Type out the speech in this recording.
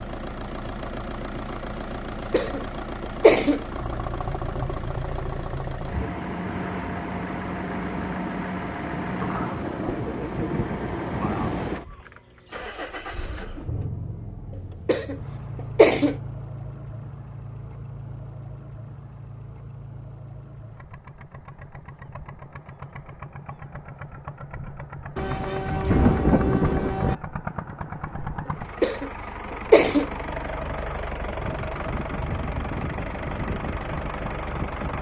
(no speech)